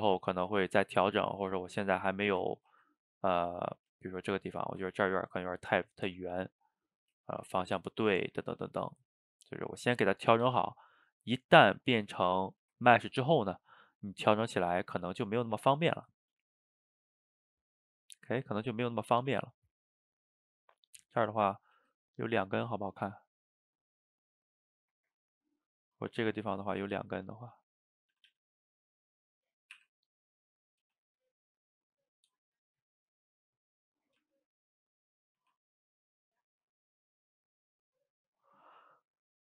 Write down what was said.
后可能会再调整，或者说我现在还没有比如说这个地方，我觉得这儿可能有点太圆，方向不对，等等等等，就是我先给它调整好。一旦变成 mesh 之后呢，你调整起来可能就没有那么方便了。OK， 可能就没有那么方便了。这儿的话有2根，好不好看？我这个地方的话有2根的话。